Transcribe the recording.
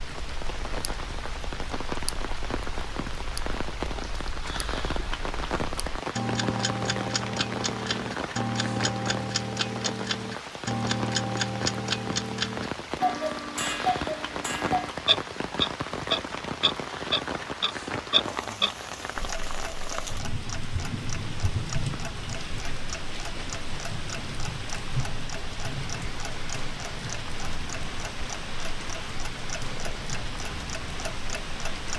(no speech)